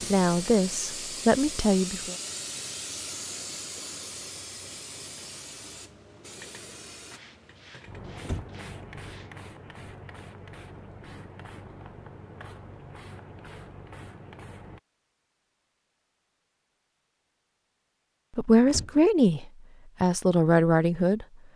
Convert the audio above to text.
Now this, let me tell you before. But where is Granny? Asked Little Red Riding Hood.